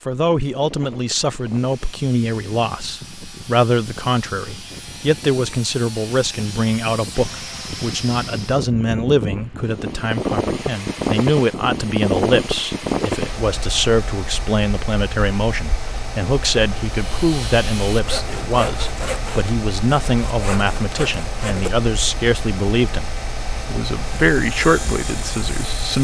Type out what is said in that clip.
For though he ultimately suffered no pecuniary loss, rather the contrary, yet there was considerable risk in bringing out a book which not a dozen men living could at the time comprehend. They knew it ought to be an ellipse if it was to serve to explain the planetary motion, and Hooke said he could prove that an ellipse it was, but he was nothing of a mathematician, and the others scarcely believed him. It was a very short-bladed scissors.